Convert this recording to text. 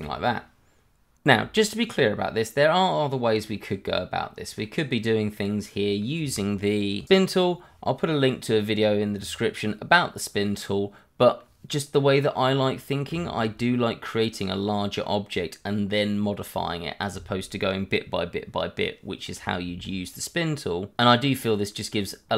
something like that. Now, just to be clear about this, there are other ways we could go about this. We could be doing things here using the spin tool. I'll put a link to a video in the description about the spin tool, but just the way that I like thinking, I do like creating a larger object and then modifying it as opposed to going bit by bit by bit, which is how you'd use the spin tool. And I do feel this just gives a